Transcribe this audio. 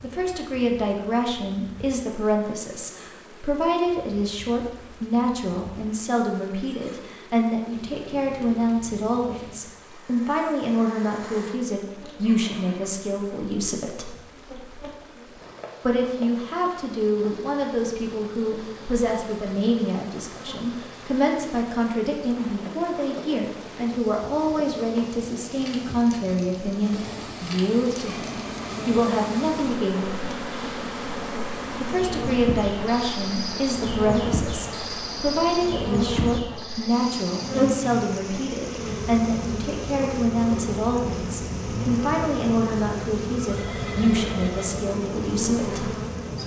The first degree of digression is the parenthesis, provided it is short, natural, and seldom repeated, and that you take care to announce it always. And finally, in order not to abuse it, you should make a skillful use of it. But if you have to do with one of those people who, possessed with a mania of discussion, commence by contradicting before they hear, and who are always ready to sustain the contrary opinion, yield to him. You will have nothing to gain from it. The first degree of digression is the parenthesis, provided it is short, natural, and seldom repeated, and that you take care to announce it always. And finally, in order not to abuse it, you should make a skillful use of it.